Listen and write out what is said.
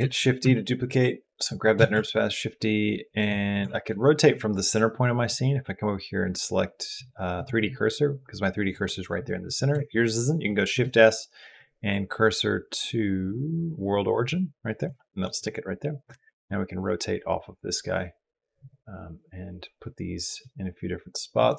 Hit Shift-D to duplicate. So grab that NURBS path, Shift-D, and I could rotate from the center point of my scene if I come over here and select 3D cursor, because my 3D cursor is right there in the center. If yours isn't, you can go Shift-S and cursor to world origin right there, and that'll stick it right there. Now we can rotate off of this guy and put these in a few different spots.